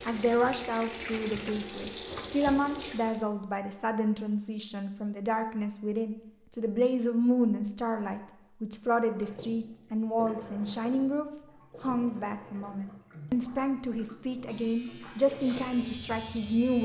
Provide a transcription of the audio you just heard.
as they rushed out through the gateway, Philammon, dazzled by the sudden transition from the darkness within to the blaze of moon and starlight which flooded the street and walls and shining roofs, hung back a moment, and sprang to his feet again just in time to strike his new